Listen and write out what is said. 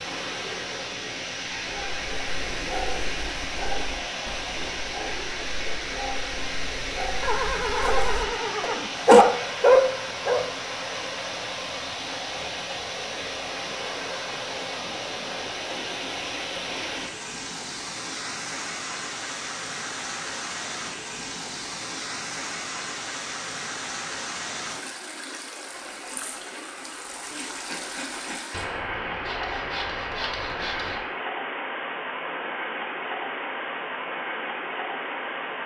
(no speech)